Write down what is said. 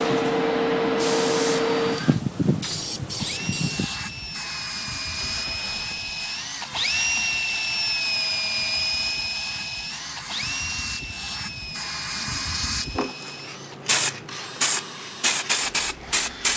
(no speech)